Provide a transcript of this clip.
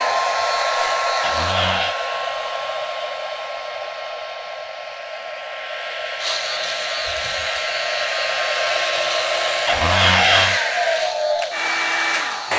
(no speech)